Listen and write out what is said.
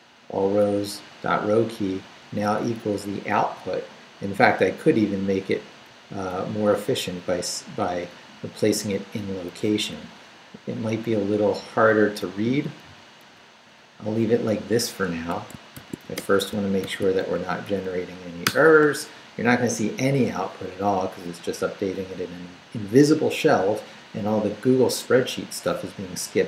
all rows.row key now equals the output. In fact, I could even make it more efficient by replacing it in location. It might be a little harder to read. I'll leave it like this for now. I first want to make sure that we're not generating any errors. You're not going to see any output at all because it's just updating it in an invisible shelf, and all the Google spreadsheet stuff is being skipped.